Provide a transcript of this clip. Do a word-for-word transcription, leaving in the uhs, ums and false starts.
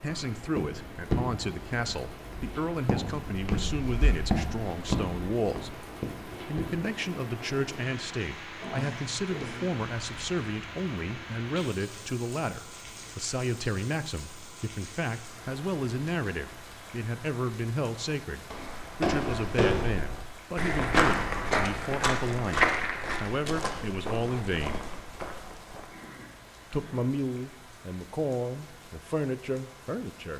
Passing through it and on to the castle, the Earl and his company were soon within its strong stone walls. In the connection of the church and state, I have considered the former as subservient only and relative to the latter, a salutary maxim, if in fact, as well as in narrative, it had ever been held sacred. Richard was a bad man, but he was brave, and he fought like a lion. However, it was all in vain. Took my mule and my corn, the furniture, furniture.